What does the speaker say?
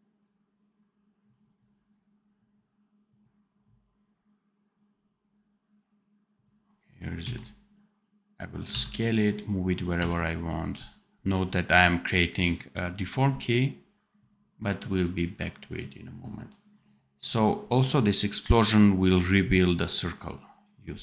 Here is it. I will scale it, move it wherever I want. Note that I am creating a deform key, but we'll be back to it in a moment. So also this explosion will reveal the circle.